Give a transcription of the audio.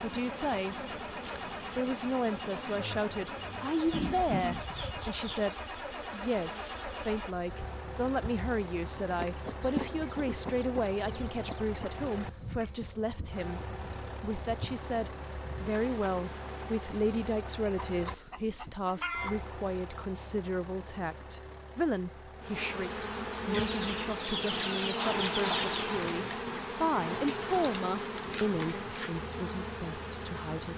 What do you say?" There was no answer, so I shouted, "Are you there?" And she said, "Yes," faint like. "Don't let me hurry you," said I. "But if you agree straight away I can catch Bruce at home, for I've just left him." With that she said, "Very well." With Lady Dyke's relatives his task required considerable tact. "Villain!" he shrieked, losing his self-possession in a sudden burst of fury. "Spy! Informer!" In an instant stood his best to hide his